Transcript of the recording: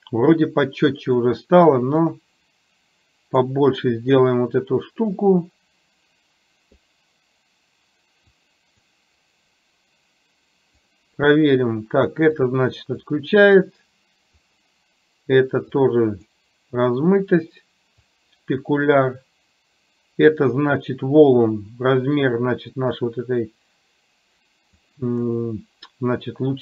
Вроде почетче уже стало, но побольше сделаем вот эту штуку. Проверим. Так, это значит отключает. Это тоже размытость, спекуляр. Это значит волн, размер, значит, нашей вот этой, значит, лучи.